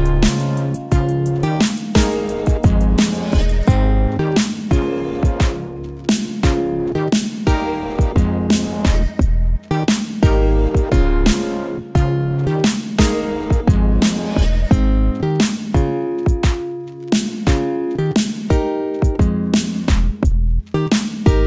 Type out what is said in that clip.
(no speech)